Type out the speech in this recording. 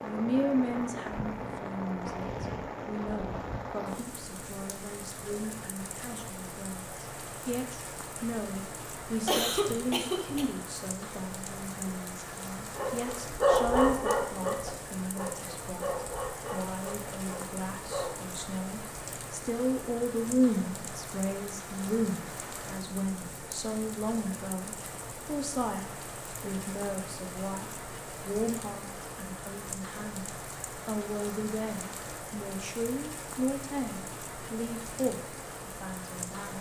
And mere men's hand finds it, we know, from heaps of whirlways blue and casual birds. Yet, no, we set to leave kindled so down on women's hand. Yet, shine that light from the latest bright, wide over grass or snow, still all the room is raised and room, as when, so long ago, full sight, with nerves of white, warm heart and open hand, a worthy day, nor shrew nor tame, leave forth the phantom land.